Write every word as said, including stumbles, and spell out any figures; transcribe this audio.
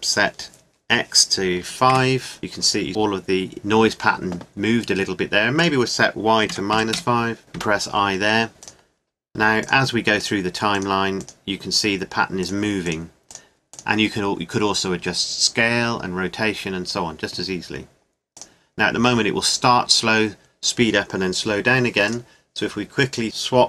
set X to five, you can see all of the noise pattern moved a little bit there. Maybe we'll set Y to minus five and press I there. Now as we go through the timeline, you can see the pattern is moving, and you can you could also adjust scale and rotation and so on just as easily. Now at the moment it will start slow, speed up and then slow down again, so if we quickly swap